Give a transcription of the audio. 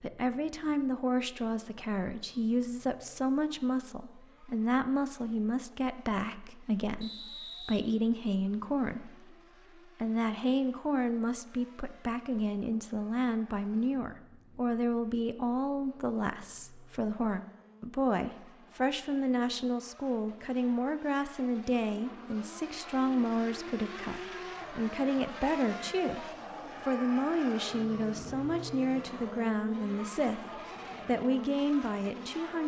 But every time the horse draws the carriage he uses up so much muscle, and that muscle he must get back again by eating hay and corn. And that hay and corn must be put back again into the land by manure, or there will be all the less for the horse. A boy, fresh from the national school, cutting more grass in a day than 6 strong mowers could have cut, and cutting it better too, for the mowing machine goes so much nearer to the ground than the scythe that we gain by it 200